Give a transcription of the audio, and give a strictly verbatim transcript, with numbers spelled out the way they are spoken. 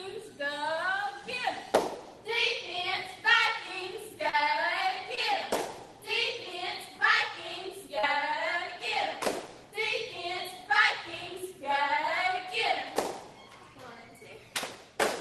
(no speech)